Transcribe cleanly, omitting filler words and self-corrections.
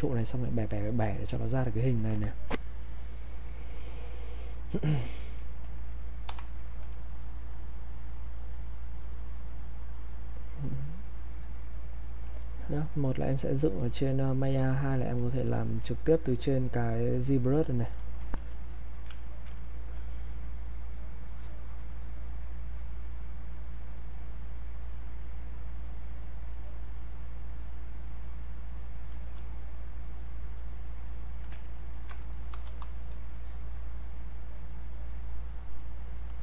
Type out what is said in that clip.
trụ này xong lại bẻ để cho nó ra được cái hình này nè. Đó, một là em sẽ dựng ở trên Maya, hai là em có thể làm trực tiếp từ trên cái ZBrush này.